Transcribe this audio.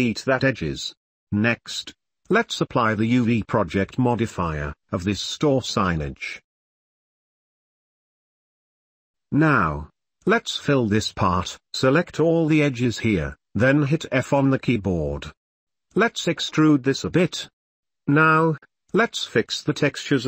delete that edges. Next, let's apply the UV project modifier of this store signage. Now, let's fill this part. Select all the edges here, then hit F on the keyboard. Let's extrude this a bit. Now, let's fix the textures